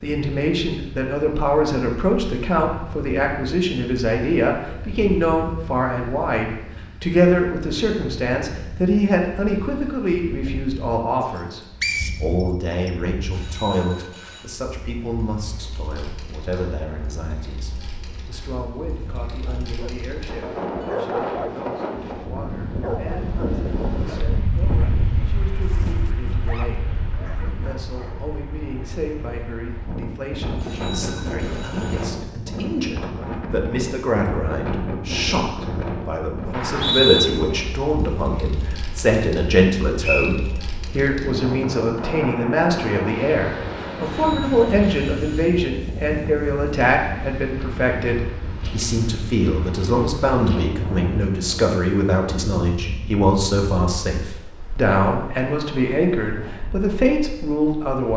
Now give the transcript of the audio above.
The intimation that other powers had approached the count for the acquisition of his idea became known far and wide, together with the circumstance that he had unequivocally refused all offers. All day Rachel toiled, for such people must toil, whatever their anxieties. A strong wind caught the unwieldy airship. She dipped her nose into the water, and until the set moment she was to have leaped into the lake, the vessel only being saved by her deflation. She was so very earnest and injured that Mr. Gradgrind, shocked by the possibility which dawned upon him, said in a gentler tone, here was a means of obtaining the mastery of the air. A formidable engine of invasion and aerial attack had been perfected. He seemed to feel that as long as Bounderby could make no discovery without his knowledge, he was so far safe. Down, and was to be anchored, but the fates ruled otherwise.